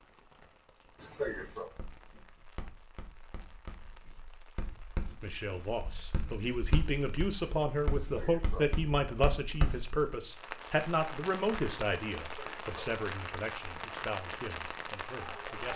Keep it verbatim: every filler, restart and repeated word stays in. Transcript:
Just clear your throat. Michelle Voss, though he was heaping abuse upon her with the hope that he might thus achieve his purpose, had not the remotest idea of severing the connection which bound him and her together.